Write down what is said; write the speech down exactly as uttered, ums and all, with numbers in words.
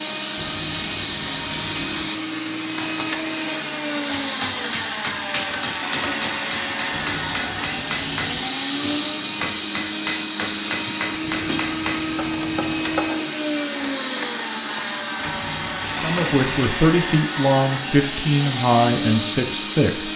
Some of which were thirty feet long, fifteen high, and six thick.